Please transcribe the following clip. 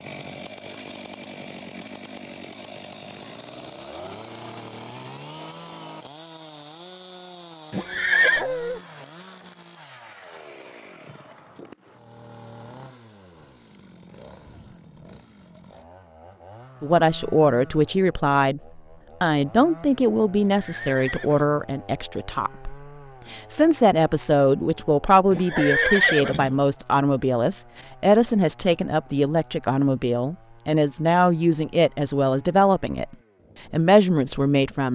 what I should order, to which he replied, "I don't think it will be necessary to order an extra top." Since that episode, which will probably be appreciated by most automobilists, Edison has taken up the electric automobile and is now using it as well as developing it. And measurements were made from